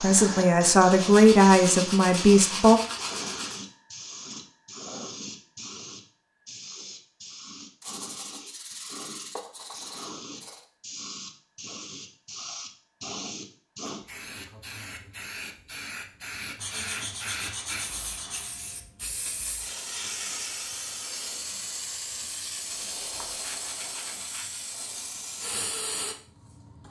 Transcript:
Presently I saw the great eyes of my beast bulk.